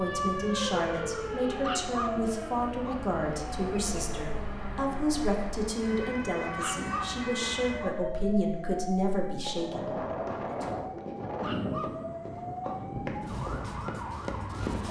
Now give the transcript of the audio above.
appointment in Charlotte made her turn with fonder regard to her sister, of whose rectitude and delicacy she was sure her opinion could never be shaken.